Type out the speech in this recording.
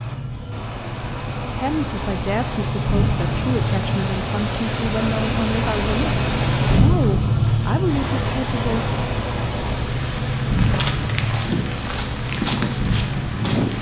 Tenth, if I dare to suppose that true attachment and constancy were known only by women. No, I believe he's capable.